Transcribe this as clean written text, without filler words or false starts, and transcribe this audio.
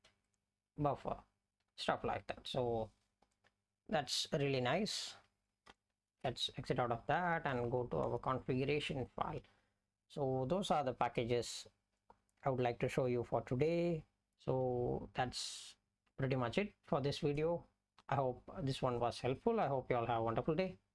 buffer, stuff like that. So that's really nice. Let's exit out of that and go to our configuration file. So those are the packages I would like to show you for today. So that's pretty much it for this video. I hope this one was helpful. I hope you all have a wonderful day.